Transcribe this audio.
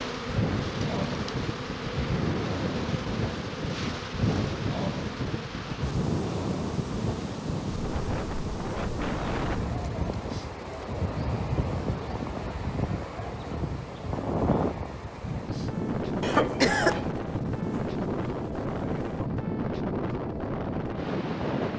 (no speech)